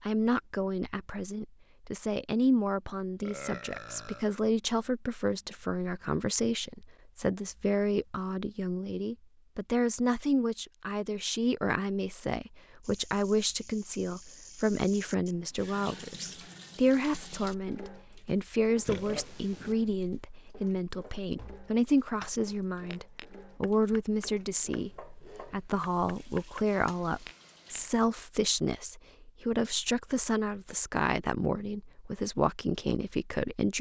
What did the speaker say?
I am not going at present to say any more upon these subjects, because Lady Chelford prefers deferring our conversation," said this very odd young lady. "But there is nothing which either she or I may say, which I wish to conceal from any friend of Mr. Wilder's. Fear hath torment, and fear is the worst ingredient in mental pain. If anything crosses your mind, a word with Mr. Decy at the Hall will clear all up. Selfishness! He would have struck the sun out of the sky that morning with his walking cane if he could, and